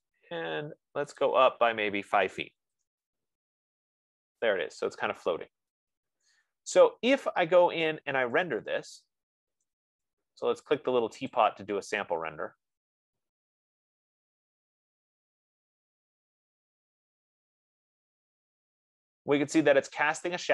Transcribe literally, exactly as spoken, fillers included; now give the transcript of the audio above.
And let's go up by maybe five feet. There it is. So it's kind of floating. So if I go in and I render this, so let's click the little teapot to do a sample render. We can see that it's casting a shadow.